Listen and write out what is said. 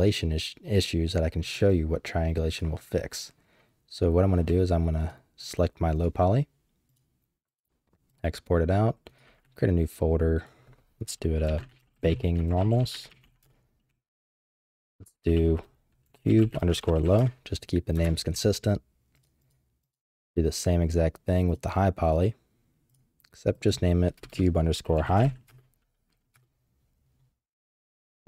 issues that I can show you what triangulation will fix. So what I'm going to do is I'm going to select my low poly, export it out, create a new folder. Let's do it baking normals. Let's do cube_low just to keep the names consistent. Do the same exact thing with the high poly, except just name it cube_high.